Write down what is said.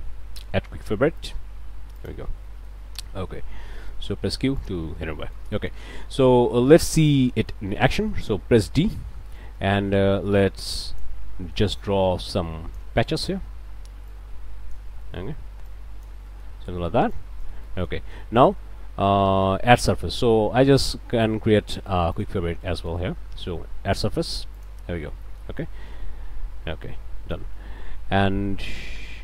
Add quick favorite. There we go. Okay, so press Q to hit away. Okay, so let's see it in action. So press D, and let's just draw some patches here. Okay, something like that. Okay, now add surface. So I just can create a quick favorite as well here. So add surface. There we go. Okay, okay, done. And